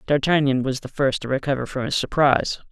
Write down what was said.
D'Artagnan was the first to recover from his surprise.